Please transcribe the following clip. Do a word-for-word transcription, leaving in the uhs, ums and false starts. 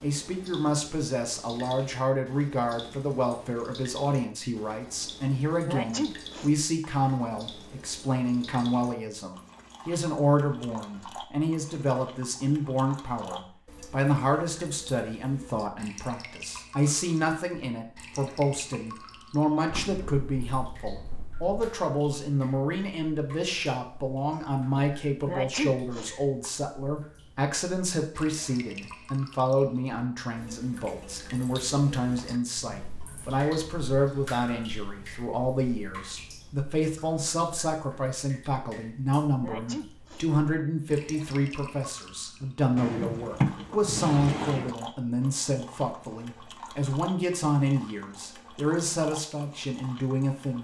A speaker must possess a large-hearted regard for the welfare of his audience, he writes. And here again, we see Conwell explaining Conwellianism. He is an orator born, and he has developed this inborn power by the hardest of study and thought and practice. I see nothing in it for boasting, nor much that could be helpful. All the troubles in the marine end of this shop belong on my capable shoulders, old settler. Accidents have preceded and followed me on trains and boats, and were sometimes in sight, but I was preserved without injury through all the years. The faithful, self-sacrificing faculty, now numbering two hundred fifty-three professors, have done the real work. Poisson quavered and then said thoughtfully, as one gets on in years, there is satisfaction in doing a thing